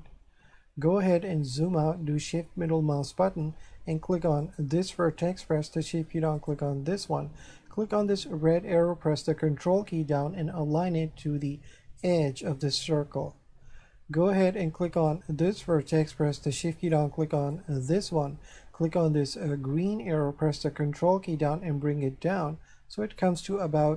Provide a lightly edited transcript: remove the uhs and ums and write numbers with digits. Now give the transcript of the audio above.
Go ahead and zoom out, do Shift middle mouse button and click on this vertex, press the Shift key down, click on this one. Click on this red arrow, press the Control key down and align it to the edge of the circle. Go ahead and click on this vertex, press the Shift key down, click on this one. Click on this green arrow, press the Control key down and bring it down so it comes to about